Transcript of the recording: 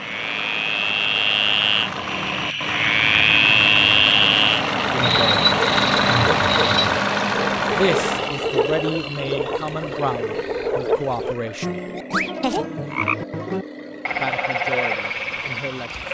This is the ready-made common ground for cooperation. Bank majority in her legislature.